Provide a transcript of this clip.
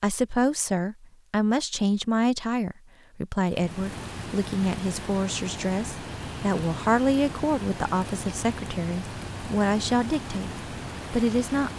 "I suppose, sir, I must change my attire," replied Edward, looking at his forester's dress. "That will hardly accord with the office of secretary, what I shall dictate. But it is not